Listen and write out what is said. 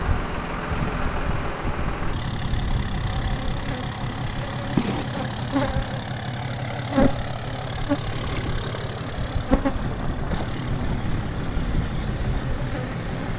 (no speech)